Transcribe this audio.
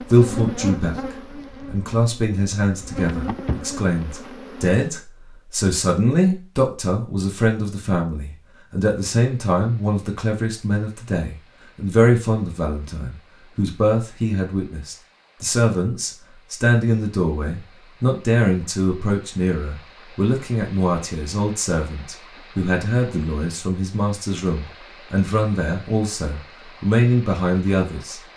Villefort drew back, and clasping his hands together, exclaimed, "Dead? So suddenly?" Doctor was a friend of the family, and at the same time one of the cleverest men of the day, and very fond of Valentine, whose birth he had witnessed. The servants, standing in the doorway, not daring to approach nearer, were looking at Noirtier's old servant, who had heard the noise from his master's room, and run there also, remaining behind the others.